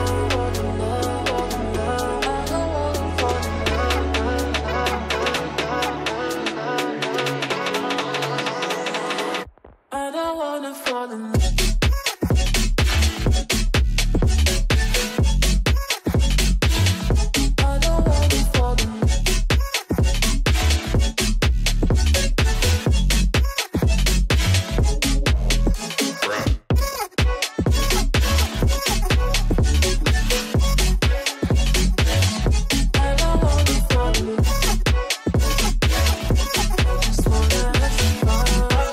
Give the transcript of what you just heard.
(no speech)